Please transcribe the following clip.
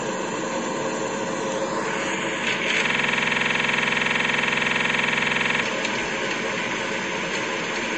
(no speech)